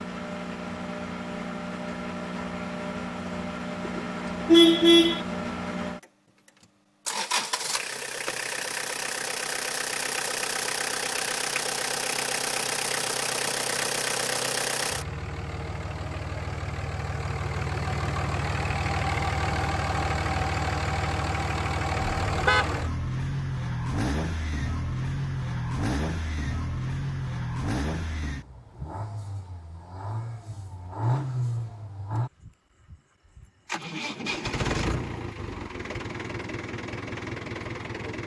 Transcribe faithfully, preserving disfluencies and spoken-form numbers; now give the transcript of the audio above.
(no speech)